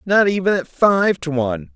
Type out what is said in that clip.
Not even at 5 to 1.